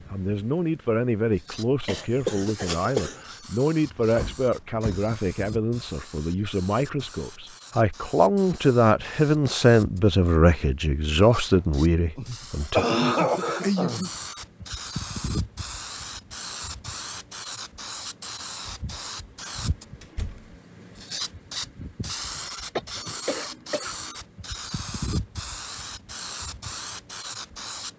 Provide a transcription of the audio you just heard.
There's no need for any very close or careful looking either. No need for expert calligraphic evidence or for the use of microscopes. I clung to that heaven-sent bit of wreckage, exhausted and weary,